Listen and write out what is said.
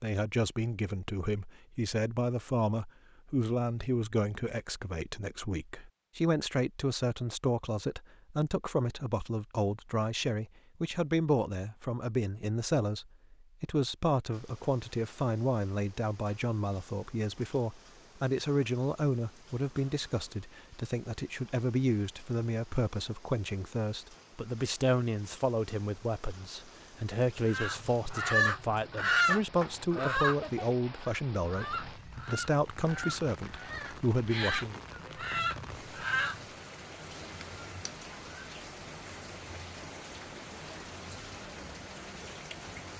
They had just been given to him, he said, by the farmer whose land he was going to excavate next week. She went straight to a certain store-closet and took from it a bottle of old dry sherry, which had been brought there from a bin in the cellars. It was part of a quantity of fine wine laid down by John Mallathorpe years before, and its original owner would have been disgusted to think that it should ever be used for the mere purpose of quenching thirst. But the Bistonians followed him with weapons, and Hercules was forced to turn and fight them. In response to a pull at the old-fashioned bell rope, the stout country servant, who had been washing